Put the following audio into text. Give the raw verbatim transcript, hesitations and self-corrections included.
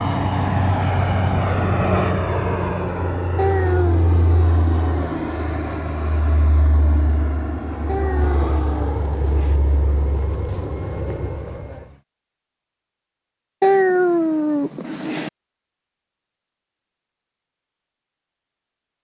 (no speech)